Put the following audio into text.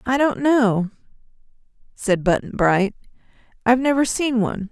"I don't know," said Button-Bright. "I've never seen one.